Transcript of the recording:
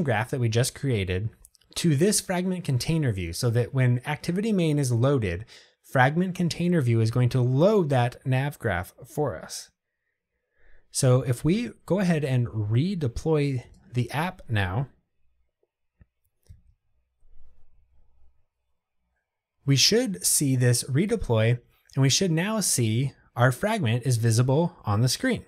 graph that we just created to this fragment container view so that when activity main is loaded, fragment container view is going to load that nav graph for us. So if we go ahead and redeploy the app now, we should see this redeploy, and we should now see our fragment is visible on the screen.